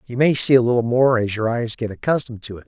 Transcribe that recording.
You may see a little more as your eyes get accustomed to it.